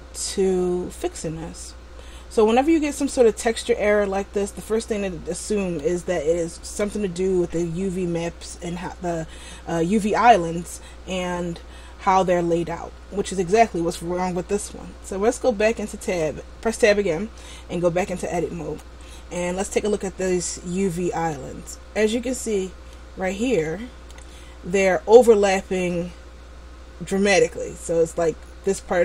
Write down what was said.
to fixing this. So whenever you get some sort of texture error like this, the first thing to assume is that it is something to do with the UV MIPS and how the UV islands and how they're laid out, which is exactly what's wrong with this one. So let's go back into tab, press tab again, and go back into edit mode. And let's take a look at these UV islands. As you can see right here, they're overlapping dramatically. So it's like this part